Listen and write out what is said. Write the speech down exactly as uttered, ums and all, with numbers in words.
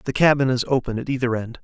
The cabin is open at either end.